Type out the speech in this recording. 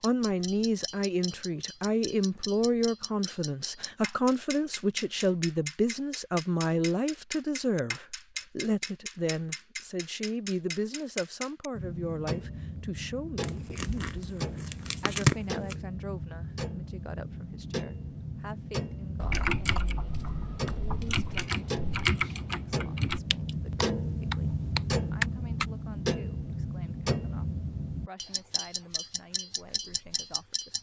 On my knees I entreat, I implore your confidence, a confidence which it shall be the business of my life to deserve." "Let it then," said she, "be the business of some part of your life to show me you deserve it." Agrafena Alexandrovna, Dmitri got up from his chair. "Have faith in God and in me. The lady struck me too much," Aksionov explained to the girl quickly. "I'm coming to look on too," exclaimed Kalganov, brushing aside in the most naive way Grushenka's offer to